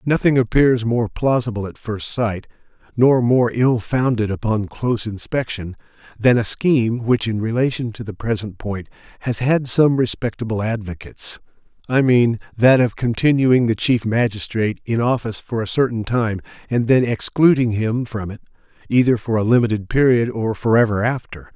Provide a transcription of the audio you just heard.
Nothing appears more plausible at first sight, nor more ill-founded upon close inspection, than a scheme which in relation to the present point has had some respectable advocates. I mean that of continuing the chief magistrate in office for a certain time and then excluding him from it, either for a limited period or forever after.